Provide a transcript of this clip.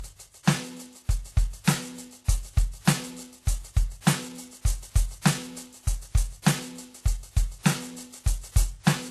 (no speech)